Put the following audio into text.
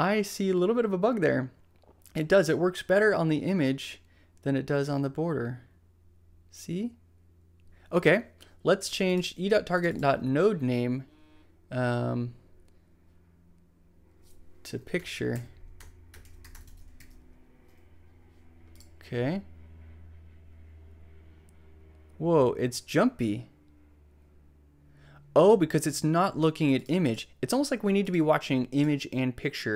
I see a little bit of a bug there. It does. It works better on the image than it does on the border. See? Okay, let's change e.target.nodename to picture. Okay. Whoa, it's jumpy. Oh, because it's not looking at image. It's almost like we need to be watching image and picture